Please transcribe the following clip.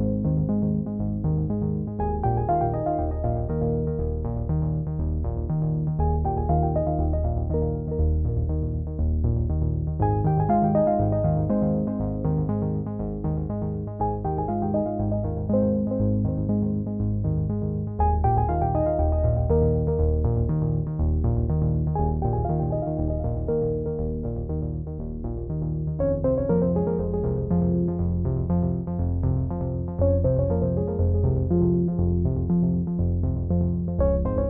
(no speech)